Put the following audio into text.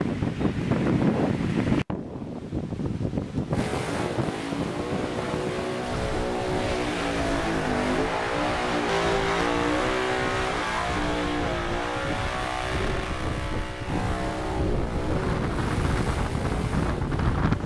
(no speech)